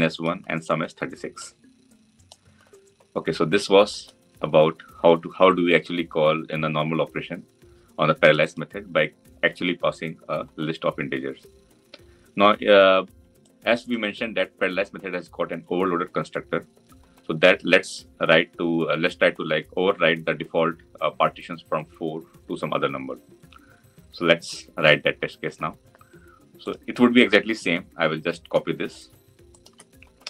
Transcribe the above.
-1 and sum is 36. Okay, so this was about how do we actually call in a normal operation on a parallelized method by actually passing a list of integers. Now, as we mentioned that parallelized method has got an overloaded constructor, so that let's try to override the default partitions from 4 to some other number. So let's write that test case now. So it would be exactly same. I will just copy this